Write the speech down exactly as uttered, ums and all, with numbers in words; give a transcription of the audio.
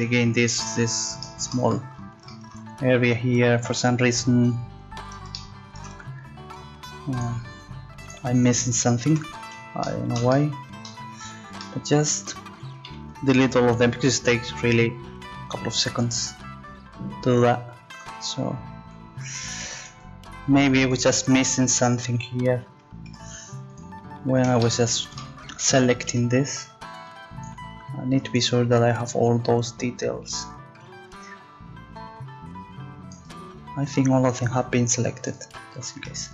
Again, this this small area here, for some reason uh, I'm missing something. I don't know why, but just delete all of them because it takes really a couple of seconds to do that. So maybe we're just missing something here when I was just selecting this. I need to be sure that I have all those details. I think all of them have been selected, just in case.